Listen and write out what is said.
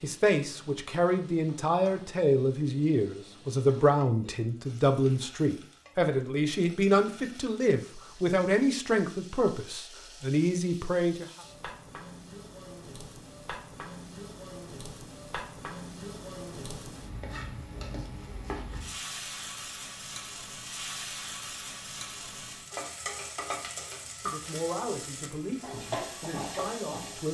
His face, which carried the entire tale of his years, was of the brown tint of Dublin Street. Evidently she had been unfit to live, without any strength of purpose, an easy prey to... Its morality to policemen, and its sign off to